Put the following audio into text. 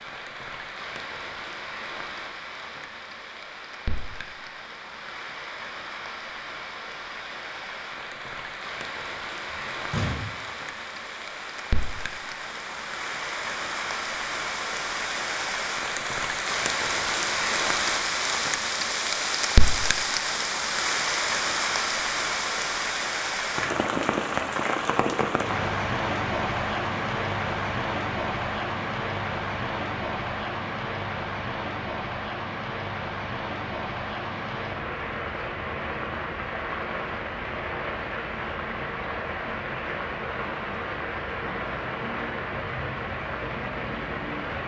(no speech)